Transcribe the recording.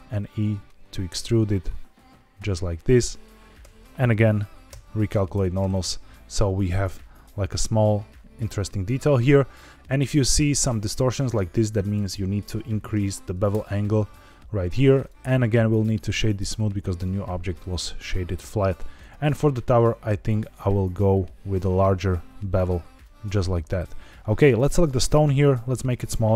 and E to extrude it just like this, and again recalculate normals. So we have like a small interesting detail here. And if you see some distortions like this, that means you need to increase the bevel angle right here. And again, we'll need to shade this smooth because the new object was shaded flat. And for the tower, I think I will go with a larger bevel, just like that. Okay, let's select the stone here, let's make it smaller.